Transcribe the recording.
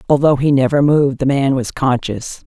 Although he never moved, the man was conscious.